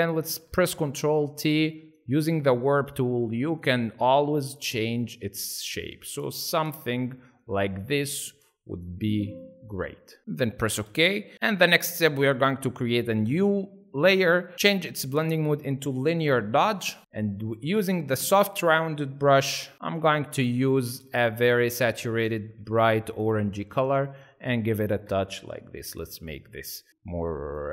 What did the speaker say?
And let's press Ctrl T. Using the warp tool, you can always change its shape. So something like this would be great. Then press OK. And the next step, we are going to create a new layer, change its blending mode into linear dodge. And using the soft rounded brush, I'm going to use a very saturated bright orangey color and give it a touch like this. Let's make this more